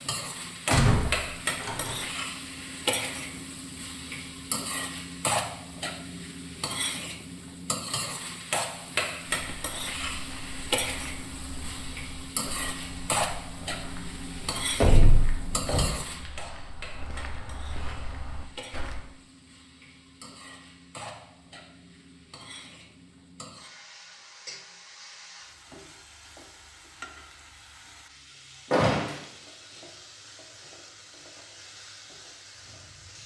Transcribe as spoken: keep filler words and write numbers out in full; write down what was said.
(no speech)